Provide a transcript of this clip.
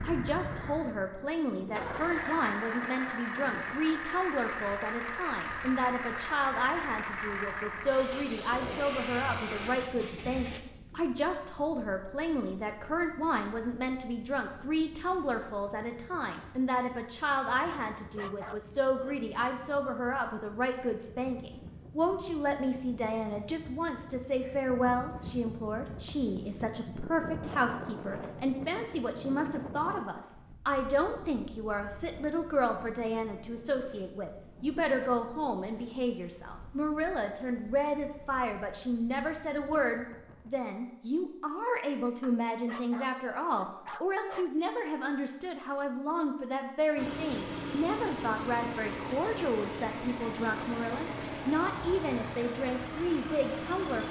I just told her plainly that currant wine wasn't meant to be drunk 3 tumblerfuls at a time, and that if a child I had to do with was so greedy, I'd sober her up with a right good spanking. I just told her plainly that currant wine wasn't meant to be drunk 3 tumblerfuls at a time, and that if a child I had to do with was so greedy, I'd sober her up with a right good spanking. Won't you let me see Diana just once to say farewell? She implored. She is such a perfect housekeeper, and fancy what she must have thought of us. I don't think you are a fit little girl for Diana to associate with. You better go home and behave yourself. Marilla turned red as fire, but she never said a word. Then, you are able to imagine things after all, or else you'd never have understood how I've longed for that very thing. Never thought raspberry cordial would set people drunk, Marilla. Not even if they drank 3 big tumblerfuls.